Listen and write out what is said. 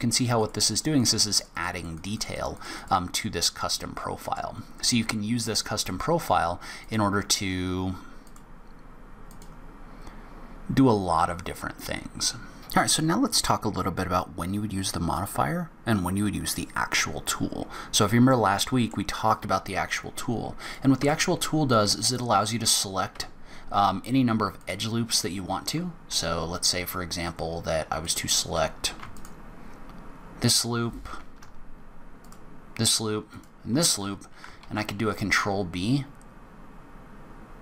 can see how what this is doing is this is adding detail to this custom profile. So you can use this custom profile in order to do a lot of different things. All right, so now let's talk a little bit about when you would use the modifier and when you would use the actual tool. So if you remember last week, we talked about the actual tool. And what the actual tool does is it allows you to select any number of edge loops that you want to. So let's say, for example, that I was to select this loop, and this loop, and I could do a Control B.